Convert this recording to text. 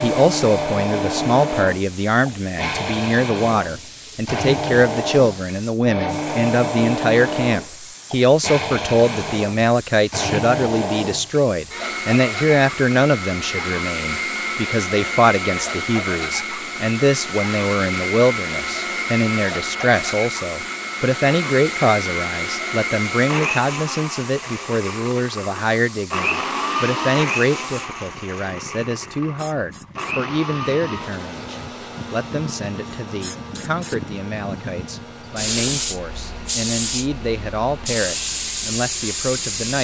He also appointed a small party of the armed men to be near the water, and to take care of the children and the women, and of the entire camp. He also foretold that the Amalekites should utterly be destroyed, and that hereafter none of them should remain, because they fought against the Hebrews, and this when they were in the wilderness, and in their distress also. But if any great cause arise, let them bring the cognizance of it before the rulers of a higher dignity. But if any great difficulty arise that is too hard for even their determination, let them send it to thee. Conquered the Amalekites by main force, and indeed they had all perished, and left the approach of the night